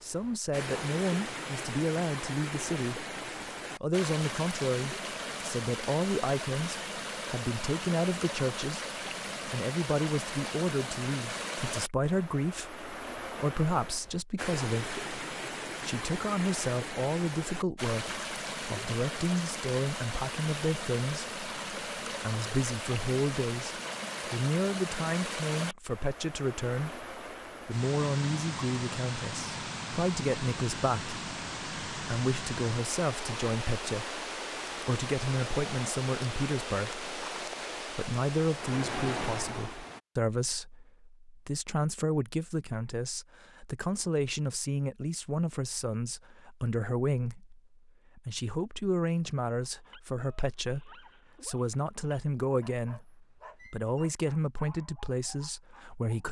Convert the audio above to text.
Some said that no one was to be allowed to leave the city. Others, on the contrary, said that all the icons had been taken out of the churches and everybody was to be ordered to leave. But despite her grief, or perhaps just because of it, she took on herself all the difficult work of directing the storing and packing of their things, and was busy for whole days. The nearer the time came for Petya to return, the more uneasy grew the Countess. Tried to get Nicholas back, and wished to go herself to join Petya, or to get him an appointment somewhere in Petersburg, but neither of these proved possible. This transfer would give the Countess the consolation of seeing at least one of her sons under her wing, and she hoped to arrange matters for her Petya so as not to let him go again, but always get him appointed to places where he could